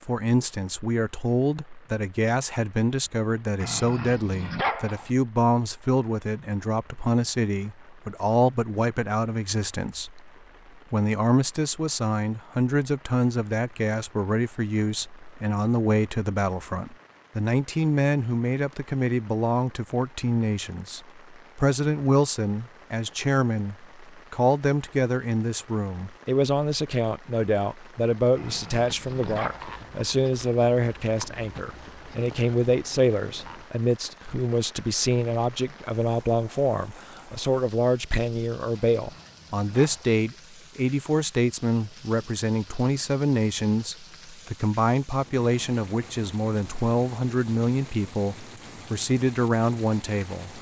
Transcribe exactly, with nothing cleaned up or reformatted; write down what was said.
For instance, we are told that a gas had been discovered that is so deadly that a few bombs filled with it and dropped upon a city would all but wipe it out of existence. When the armistice was signed, hundreds of tons of that gas were ready for use and on the way to the battlefront. The nineteen men who made up the committee belonged to fourteen nations. President Wilson, as chairman, called them together in this room. It was on this account, no doubt, that a boat was detached from the bark as soon as the latter had cast anchor, and it came with eight sailors, amidst whom was to be seen an object of an oblong form, a sort of large pannier or bale. On this date, eighty-four statesmen representing twenty-seven nations, the combined population of which is more than twelve hundred million people, were seated around one table.